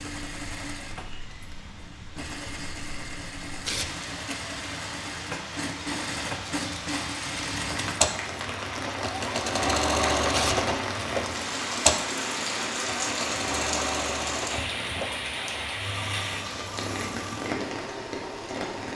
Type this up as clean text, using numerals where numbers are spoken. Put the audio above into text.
(no speech)